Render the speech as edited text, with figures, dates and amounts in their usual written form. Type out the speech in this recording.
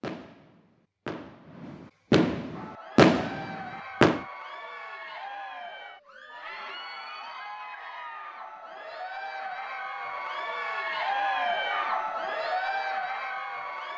(no speech)